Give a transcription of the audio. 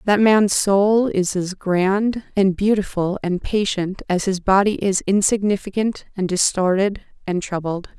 That man's soul is as grand and beautiful and patient as his body is insignificant and distorted and troubled.